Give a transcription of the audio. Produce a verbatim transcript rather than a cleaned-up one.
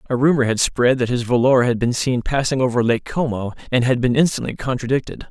A rumor had spread that his volor had been seen passing over Lake Como and had been instantly contradicted.